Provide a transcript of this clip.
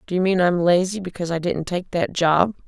Do you mean I'm lazy because I didn't take that job?